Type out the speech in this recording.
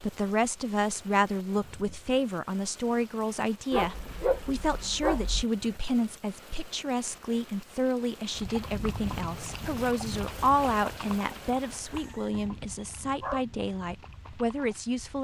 but the rest of us rather looked with favor on the Story Girl's idea. We felt sure that she would do penance as picturesquely and thoroughly as she did everything else. Her roses are all out, and that bed of Sweet William is a sight by daylight. Whether it's useful